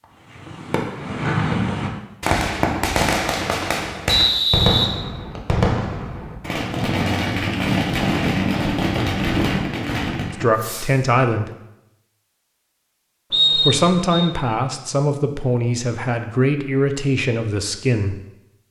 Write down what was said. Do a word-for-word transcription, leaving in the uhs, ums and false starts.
Struck Tent Island. For some time past, some of the ponies have had great irritation of the skin.